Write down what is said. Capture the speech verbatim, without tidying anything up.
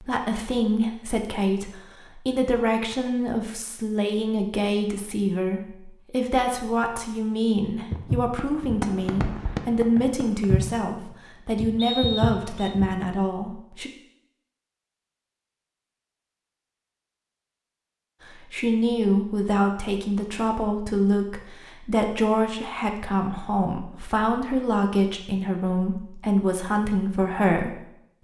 "That a thing," said Kate, "in the direction of slaying a gay deceiver. If that's what you mean, you are proving to me, and admitting to yourself, that you never loved that man at all." She, she knew, without taking the trouble to look, that George had come home, found her luggage in her room, and was hunting for her.